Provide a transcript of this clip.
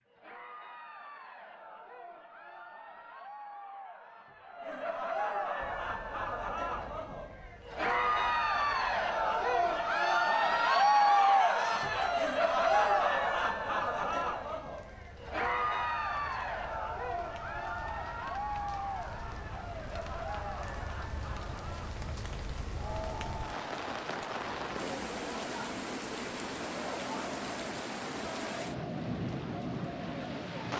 (no speech)